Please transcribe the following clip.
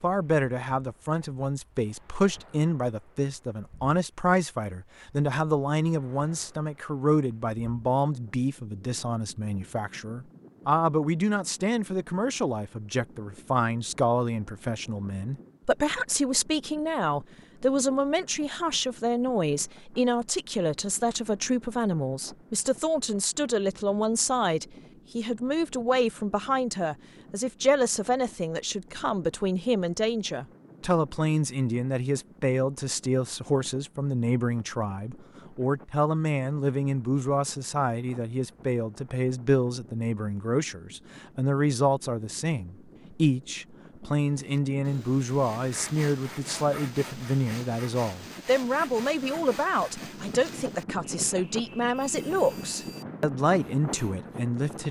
far better to have the front of one's face pushed in by the fist of an honest prizefighter than to have the lining of one's stomach corroded by the embalmed beef of a dishonest manufacturer. Ah, but we do not stand for the commercial life, object the refined, scholarly, and professional men. But perhaps he was speaking now. There was a momentary hush of their noise, inarticulate as that of a troop of animals. Mr. Thornton stood a little on one side. He had moved away from behind her, as if jealous of anything that should come between him and danger. Tell a Plains Indian that he has failed to steal horses from the neighboring tribe, or tell a man living in bourgeois society that he has failed to pay his bills at the neighboring grocer's, and the results are the same. Each, Plains Indian and bourgeois, is smeared with a slightly different veneer, that is all. Them rabble may be all about. I don't think the cut is so deep, ma'am, as it looks. Add light into it and lift it